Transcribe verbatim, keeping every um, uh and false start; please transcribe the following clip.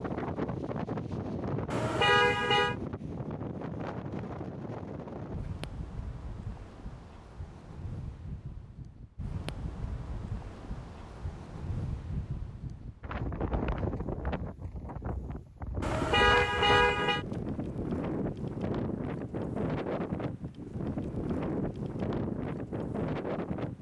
(no speech)